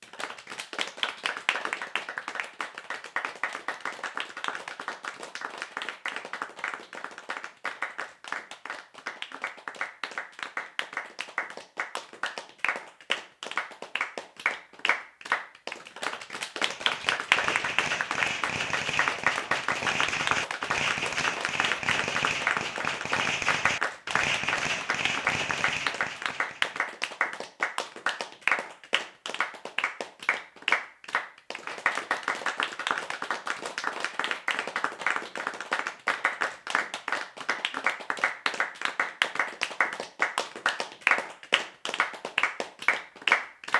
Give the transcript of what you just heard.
(no speech)